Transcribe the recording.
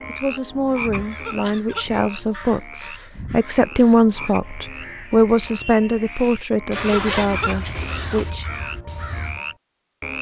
It was a small room lined with shelves of books, except in one spot, where was suspended the portrait of Lady Barbara, which